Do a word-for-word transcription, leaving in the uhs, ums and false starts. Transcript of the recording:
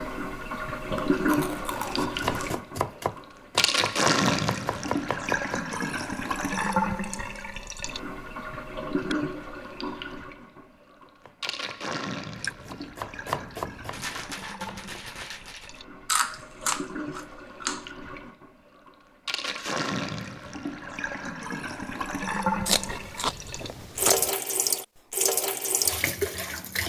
(no speech)